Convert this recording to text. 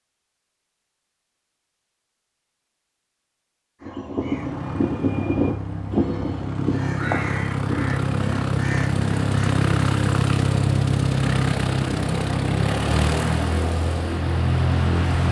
(no speech)